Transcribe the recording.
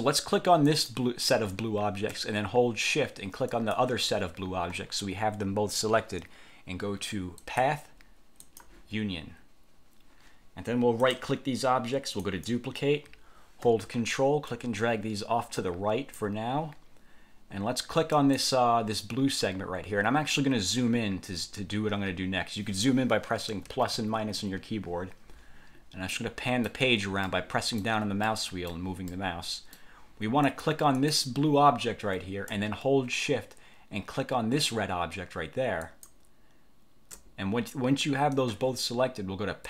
Let's click on this set of blue objects and then hold Shift and click on the other set of blue objects so we have them both selected, and go to Path, Union. And then we'll right click these objects, we'll go to Duplicate, hold Control, click and drag these off to the right for now. And let's click on this this blue segment right here. And I'm actually going to zoom in to do what I'm going to do next. You could zoom in by pressing plus and minus on your keyboard. And I'm just going to pan the page around by pressing down on the mouse wheel and moving the mouse. We want to click on this blue object right here and then hold Shift and click on this red object right there. And once you have those both selected, we'll go to